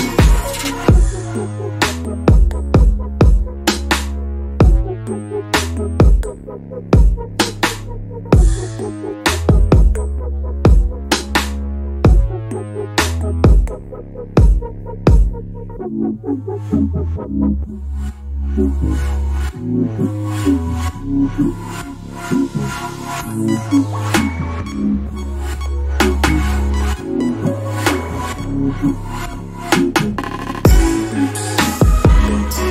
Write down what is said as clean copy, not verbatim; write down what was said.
(no speech)